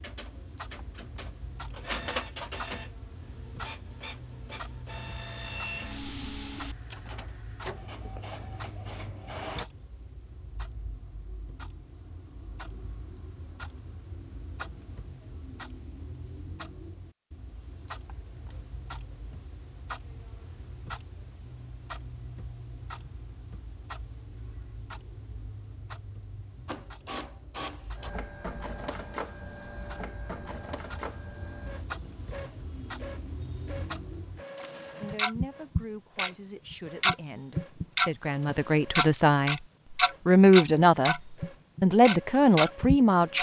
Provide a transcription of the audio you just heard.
There never grew quite as it should at the end, said Grandmother Great with a sigh, removed another, and led the Colonel a 3-mile